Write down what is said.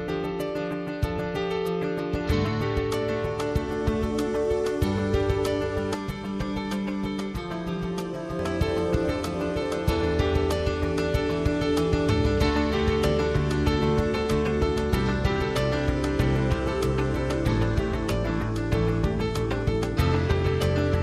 (no speech)